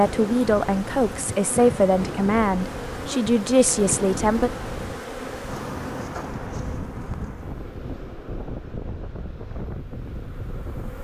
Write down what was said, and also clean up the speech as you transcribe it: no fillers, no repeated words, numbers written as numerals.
To wheedle and coax is safer than to command. She judiciously tempered.